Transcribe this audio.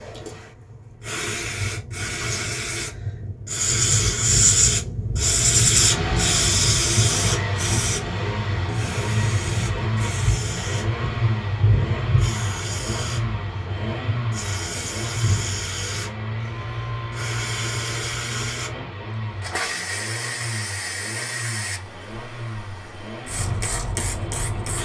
(no speech)